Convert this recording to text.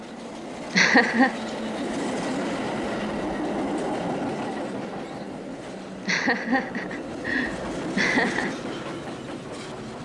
(no speech)